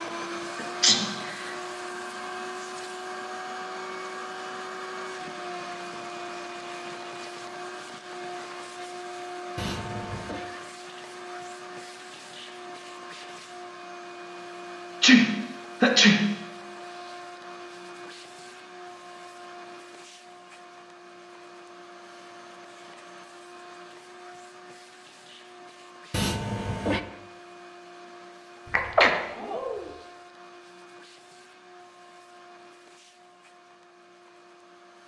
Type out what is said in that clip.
(no speech)